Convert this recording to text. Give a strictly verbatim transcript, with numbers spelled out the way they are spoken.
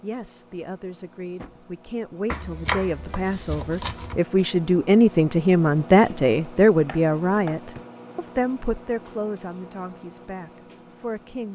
"Yes," the others agreed. "We can't wait till the day of the Passover. If we should do anything to him on that day, there would be a riot." All of them put their clothes on the donkey's back, for a king